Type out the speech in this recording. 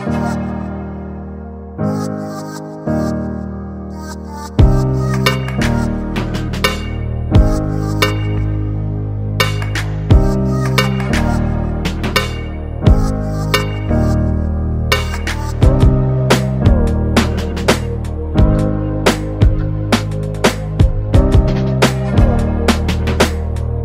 (no speech)